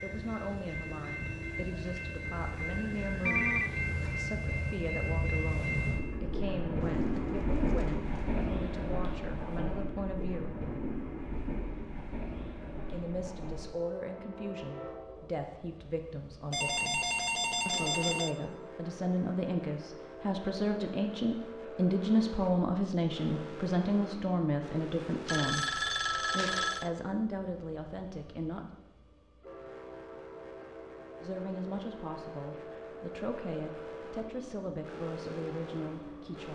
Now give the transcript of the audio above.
It was not only in her mind. It existed apart from any mere mood, a separate fear that walked alone. It came and went, only to watch her from another point of view. In the midst of disorder and confusion, death heaped victims on victims. Picasso de la Vega, a descendant of the Incas, has preserved an ancient, indigenous poem of his nation, presenting the storm myth in a different form, which, as undoubtedly authentic and not preserving as much as possible the trochaic, tetrasyllabic verse of the original Quichua.